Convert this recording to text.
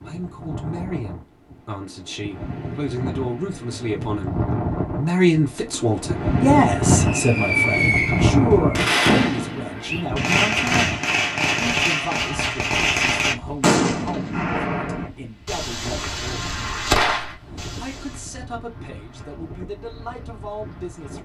I'm called Marian, answered she, closing the door ruthlessly upon him. Marian Fitzwalter. Yes, said my friend. Sure, please, Reg, you know, device from home to home in double letters. I could set up a page that would be the delight of all business